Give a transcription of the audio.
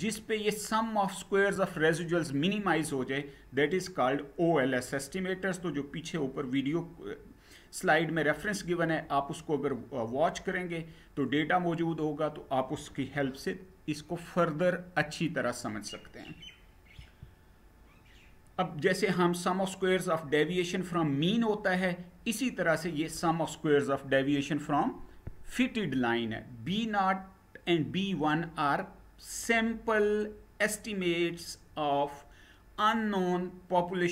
जिस पे ये सम of squares of residuals minimise हो जाए, that is called OLS estimators. तो जो पीछे ऊपर वीडियो स्लाइड में रेफरेंस गिवन है, आप उसको अगर वॉच करेंगे तो डेटा मौजूद होगा, तो आप उसकी हेल्प से इसको फर्दर अच्छी तरह समझ सकते हैं। अब जैसे हम सम of squares of deviation from mean होता है, इसी तरह से ये सम of squares of deviation from fitted line है। B0 and B1 are simple estimates of unknown population